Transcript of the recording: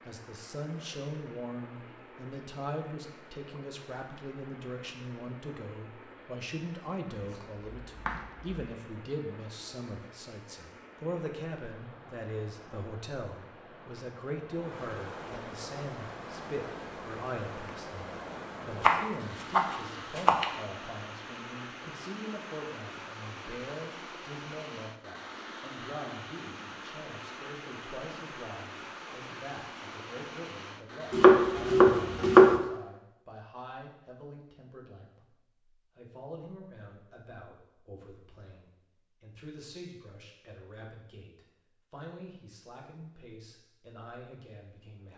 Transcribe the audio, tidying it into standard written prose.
as the sun shone warm and the tide was taking us rapidly in the direction we wanted to go, why shouldn't I dove a little too, even if we did miss some of the sightseeing? For the cabin, that is, the hotel, was a great deal harder than the sand spit or island this thing, but a feeling of steep fell upon us when we could see in the foreground only bare, dismal mudflats, and blind beaten in a channel scarcely twice as wide as that of the great river on the left, bounded on either side by high, heavily timbered land. I followed him around about over the plain, and through the sagebrush at a rapid gait. Finally he slackened pace, and I again became